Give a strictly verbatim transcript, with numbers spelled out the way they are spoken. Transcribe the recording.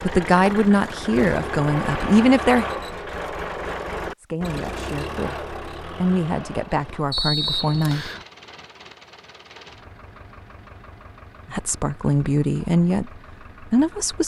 but the guide would not hear of going up, even if they're scaling that sheer cliff. And we had to get back to our party before night. That sparkling beauty, and yet none of us was